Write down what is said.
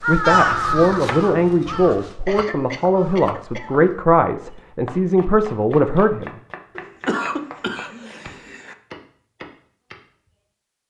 With that, a swarm of little angry trolls poured from the hollow hillocks with great cries, and seizing Percival would have hurt him.